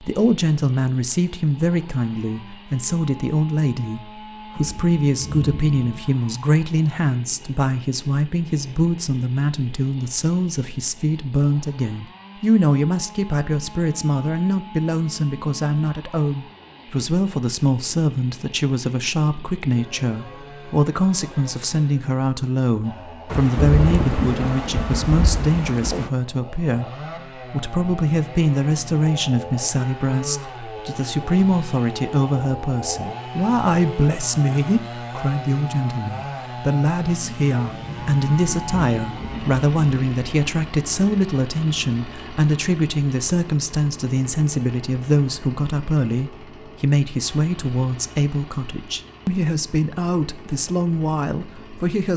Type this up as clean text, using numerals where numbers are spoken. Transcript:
The old gentleman received him very kindly, and so did the old lady, whose previous good opinion of him was greatly enhanced by his wiping his boots on the mat until the soles of his feet burnt again. "You know you must keep up your spirits, mother, and not be lonesome because I am not at home." It was well for the small servant that she was of a sharp, quick nature, or the consequence of sending her out alone, from the very neighborhood in which it was most dangerous for her to appear, would probably have been the restoration of Miss Sally Brass to the supreme authority over her person. "Why, bless me!" cried the old gentleman, "the lad is here!" And in this attire, rather wondering that he attracted so little attention, and attributing the circumstance to the insensibility of those who got up early, he made his way towards Abel Cottage. "He has been out this long while, for he has